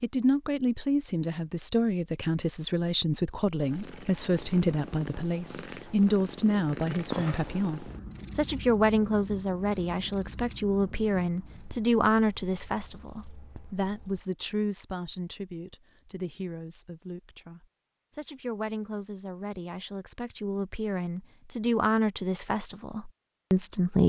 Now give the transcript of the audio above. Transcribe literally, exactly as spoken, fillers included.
It did not greatly please him to have the story of the Countess's relations with Quadling, as first hinted at by the police, endorsed now by his friend Papillon. Such of your wedding clothes as are ready I shall expect you will appear in, to do honour to this festival. That was the true Spartan tribute to the heroes of Leuctra. Such of your wedding clothes as are ready I shall expect you will appear in, to do honour to this festival. Instantly